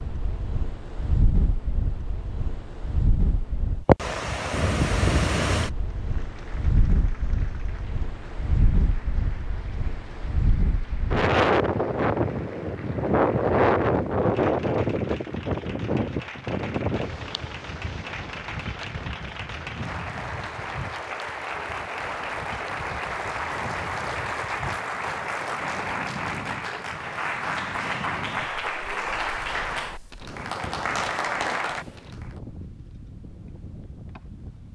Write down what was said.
(no speech)